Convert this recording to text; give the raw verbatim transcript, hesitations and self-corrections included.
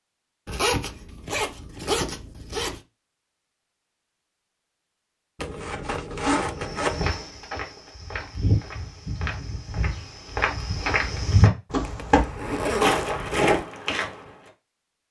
(no speech)